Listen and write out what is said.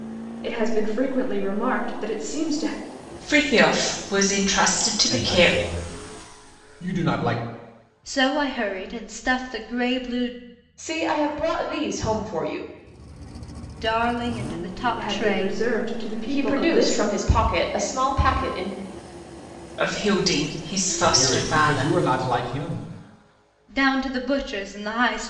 It has been frequently remarked that it seems to have... Frithiof was entrusted to the care... You do not like... So I hurried and stuffed the grey-blue... See, I have brought these home for you. Darling, and in the top tray reserved to the people. He produced from his pocket a small packet in... Of Hilding, his foster father. You are not like him. Down to the butchers in the high street.